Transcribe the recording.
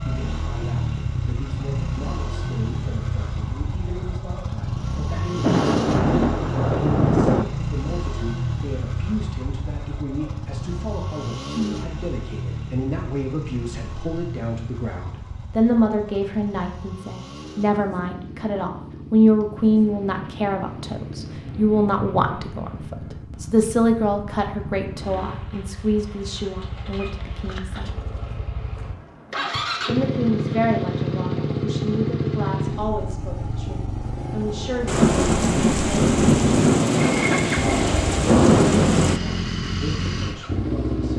And in that way of abuse had pulled it down to the ground. Then the mother gave her a knife and said, "Never mind, cut it off. When you are a queen, you will not care about toes. You will not want to go on foot." So the silly girl cut her great toe off and squeezed the shoe on and went to the king's son. Then the queen was very much alarmed, for she knew that the glass always spoke the truth, and was sure to